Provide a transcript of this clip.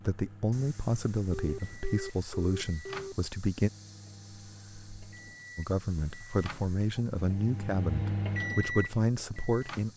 that the only possibility of a peaceful solution was to begin government for the formation of a new cabinet which would find support in